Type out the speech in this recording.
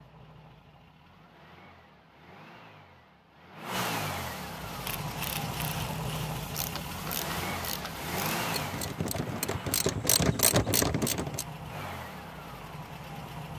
(no speech)